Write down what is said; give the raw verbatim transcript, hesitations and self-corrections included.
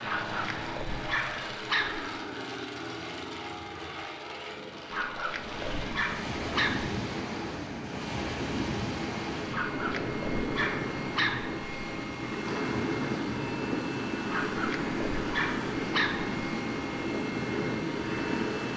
(no speech)